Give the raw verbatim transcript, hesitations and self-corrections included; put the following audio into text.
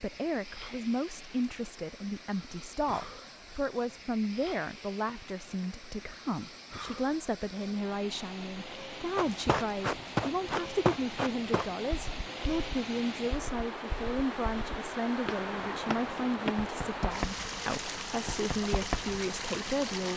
But Eric was most interested in the empty stall, for it was from there the laughter seemed to come. She glanced up at him, her eyes shining. "Dad," she cried, "you won't have to give me three hundred dollars. Lord Vivian drew aside the fallen branch of a slender willow that she might find room to sit down. Now, that's certainly a curious caper the old